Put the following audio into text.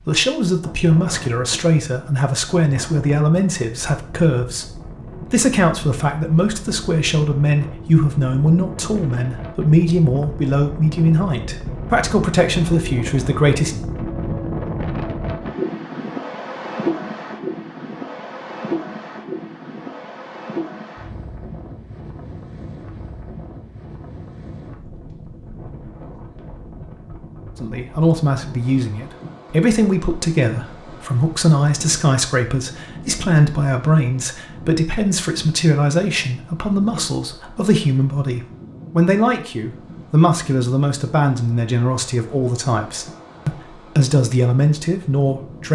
The shoulders of the pure muscular are straighter and have a squareness where the alimentives have curves. This accounts for the fact that most of the square-shouldered men you have known were not tall men, but medium or below medium in height. Practical protection for the future is the greatest. And automatically using it. Everything we put together, from hooks and eyes to skyscrapers, is planned by our brains, but depends for its materialisation upon the muscles of the human body. When they like you, the musculars are the most abandoned in their generosity of all the types, as does the alimentive, nor